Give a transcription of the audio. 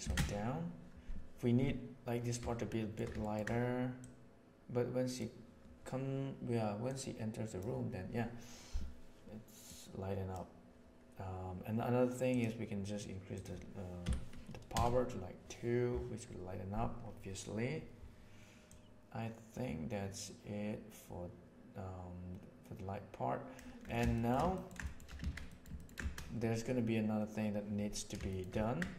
down. We need like this part to be a bit lighter, but when she enters the room, then yeah, it's lighten up. And another thing is we can just increase the power to like 2, which will lighten up. Obviously, I think that's it for the light part. And now there's going to be another thing that needs to be done.